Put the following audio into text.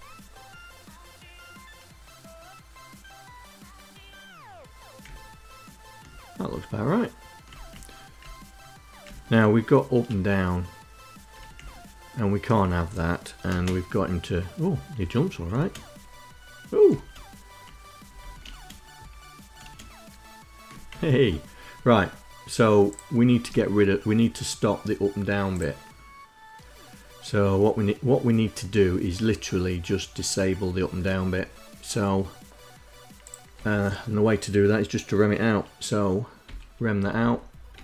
That looks about right. Now we've got up and down, and we can't have that, and we've got him to... Oh, he jumps all right. Oh! Hey! Right, so we need to get rid of... We need to stop the up and down bit. So what we need to do is literally just disable the up and down bit. So, and the way to do that is just to rem it out. So, rem that out.